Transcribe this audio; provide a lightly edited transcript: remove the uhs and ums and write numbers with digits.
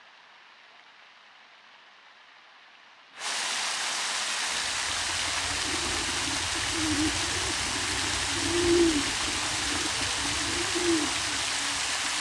(no speech)